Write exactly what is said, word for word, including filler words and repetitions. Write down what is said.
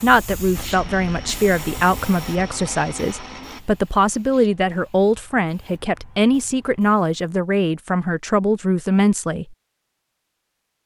Not that Ruth felt very much fear of the outcome of the exercises, but the possibility that her old friend had kept any secret knowledge of the raid from her troubled Ruth immensely.